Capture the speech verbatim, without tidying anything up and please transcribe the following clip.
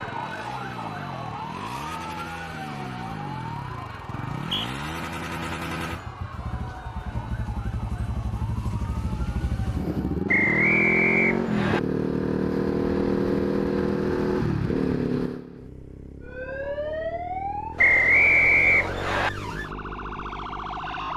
(no speech)